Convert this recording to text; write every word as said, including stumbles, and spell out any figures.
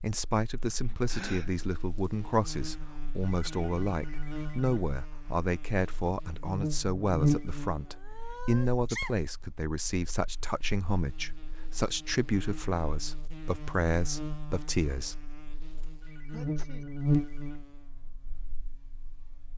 In spite of the simplicity of these little wooden crosses, almost all alike, nowhere are they cared for and honoured so well as at the front. In no other place could they receive such touching homage, such tribute of flowers, of prayers, of tears.